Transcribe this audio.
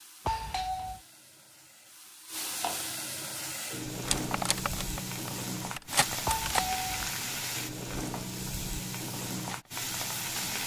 (no speech)